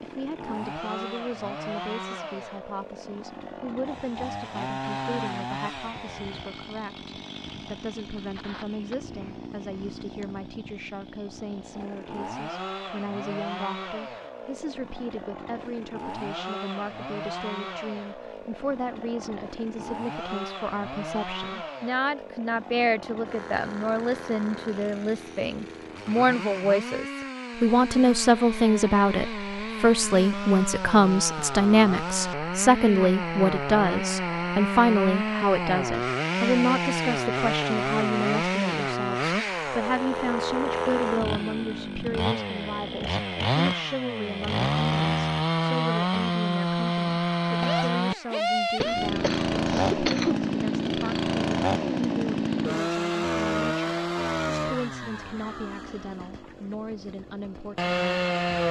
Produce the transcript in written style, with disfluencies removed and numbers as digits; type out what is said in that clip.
If we had come to plausible results on the basis of these hypotheses, we would have been justified in concluding that the hypotheses were correct. That doesn't prevent them from existing, as I used to hear my teacher Charcot say in similar cases when I was a young doctor. This is repeated with every interpretation of a markedly distorted dream, and for that reason attains a significance for our conception. Nod could not bear to look at them, nor listen to their lisping, mournful voices. We want to know several things about it. Firstly, whence it comes, its dynamics. Secondly, what it does. And finally, how it does it. I will not discuss the question of how you may estimate yourselves, but having found so much goodwill among your superiors and rivals, so much chivalry among your enemies, so little envy in their company, that you throw yourselves in duty bound against the possibility This coincidence cannot be accidental, nor is it an unimportant one.